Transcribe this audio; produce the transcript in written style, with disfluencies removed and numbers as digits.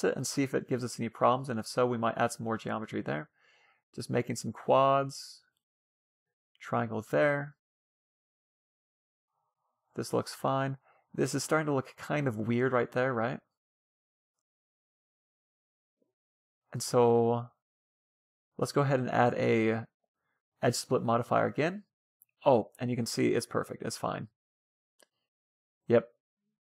it and see if it gives us any problems, and if so, we might add some more geometry there. Just making some quads, triangle there. This looks fine. This is starting to look kind of weird right there, right? And so let's go ahead and add a edge split modifier again. Oh, and you can see it's perfect, it's fine. Yep,